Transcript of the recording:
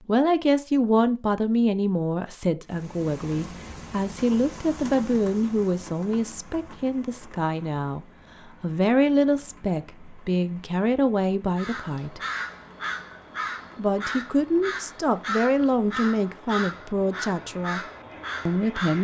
"Well, I guess you won't bother me any more," said Uncle Wiggily, as he looked at the babboon, who was only a speck in the sky now, a very little speck, being carried away by the kite. But he couldn't stop very long to make fun of poor Chatterer. "What's wrong with him?"